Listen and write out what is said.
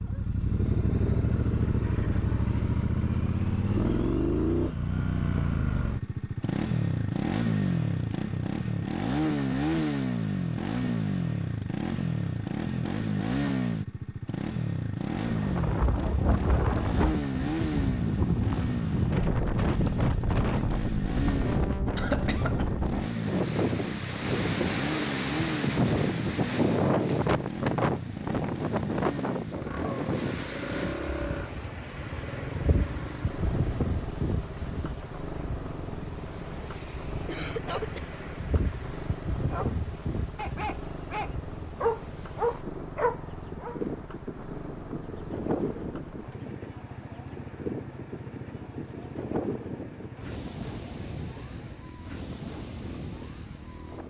(no speech)